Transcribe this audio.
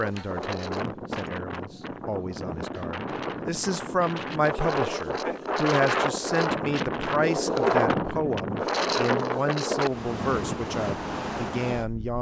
friend D'Artagnan," said Aramis, always on his guard. "This is from my publisher, who has just sent me the price of that poem in one-syllable verse which I began